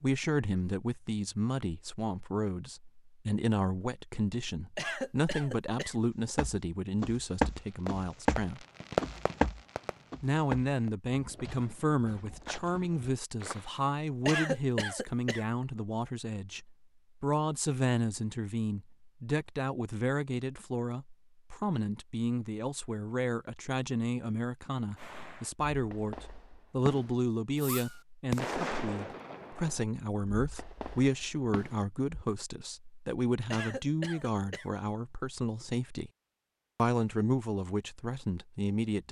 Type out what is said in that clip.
We assured him that with these muddy swamp roads, and in our wet condition, nothing but absolute necessity would induce us to take a mile's tramp. Now and then the banks become firmer with charming vistas of high wooded hills coming down to the water's edge. Broad savannas intervene, decked out with variegated flora, prominent being the elsewhere rare Atraginae americana, the spiderwort, the little blue lobelia, and the cupweed. Pressing our mirth, we assured our good hostess that we would have a due regard for our personal safety, violent removal of which threatened the immediate